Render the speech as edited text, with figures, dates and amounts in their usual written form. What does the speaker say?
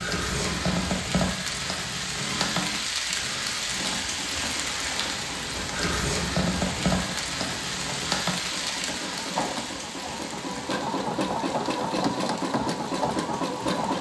(no speech)